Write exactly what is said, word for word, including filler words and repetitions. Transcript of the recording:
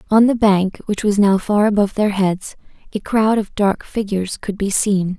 On the bank, which was now far above their heads, a crowd of dark figures could be seen.